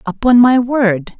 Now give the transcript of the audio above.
Upon my word,